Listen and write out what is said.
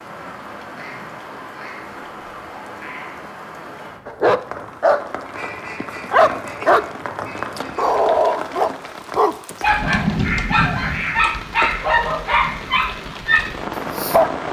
(no speech)